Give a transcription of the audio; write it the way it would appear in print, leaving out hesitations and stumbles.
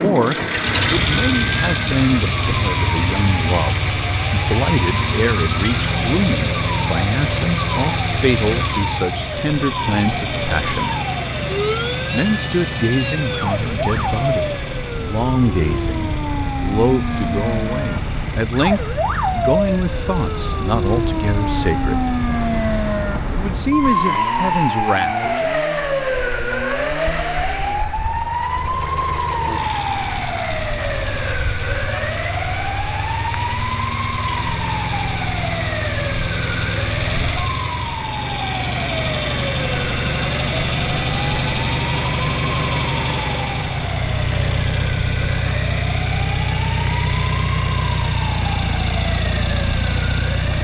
Or it may have been the bed of a young love, blighted ere it reached blooming by absence oft fatal to such tender plants of passion. Men stood gazing upon her dead body, long gazing, loath to go away, at length going with thoughts not altogether sacred. It would seem as if heaven's wrath was out.